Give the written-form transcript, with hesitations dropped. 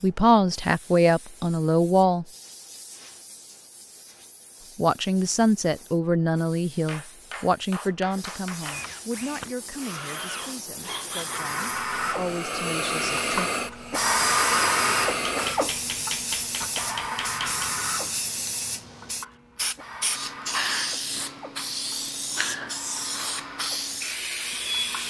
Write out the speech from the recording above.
We paused halfway up on a low wall, watching the sunset over Nunnally Hill, watching for John to come home. "Would not your coming here displease him?" said John, always tenacious of trick.